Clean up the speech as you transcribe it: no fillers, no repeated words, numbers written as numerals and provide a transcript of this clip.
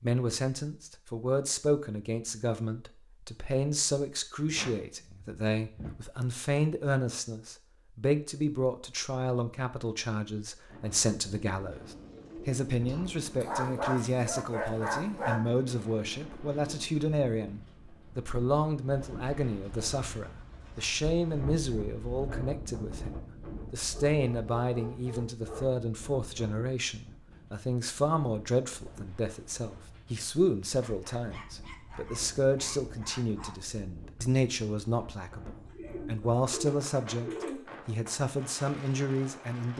Men were sentenced for words spoken against the government to pains so excruciating that they, with unfeigned earnestness, begged to be brought to trial on capital charges and sent to the gallows. His opinions respecting ecclesiastical polity and modes of worship were latitudinarian. The prolonged mental agony of the sufferer, the shame and misery of all connected with him, the stain abiding even to the 3rd and 4th generation, are things far more dreadful than death itself. He swooned several times, but the scourge still continued to descend. His nature was not placable, and while still a subject, he had suffered some injuries and